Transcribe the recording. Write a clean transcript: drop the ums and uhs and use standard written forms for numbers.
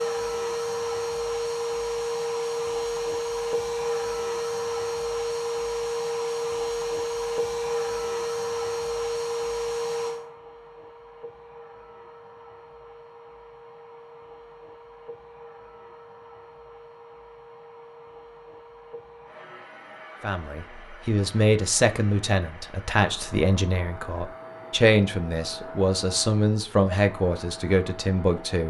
Family, he was made a second lieutenant attached to the engineering corps. Change from this was a summons from headquarters to go to Timbuktu